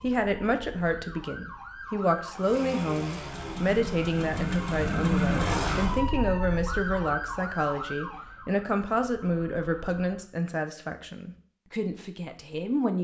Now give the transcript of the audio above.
He had it much at heart to begin. He walked slowly home, meditating that enterprise on the way, and thinking over Mr. Verloc's psychology in a composite mood of repugnance and satisfaction. Couldn't forget him when